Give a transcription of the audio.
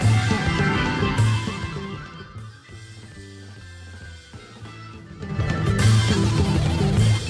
(no speech)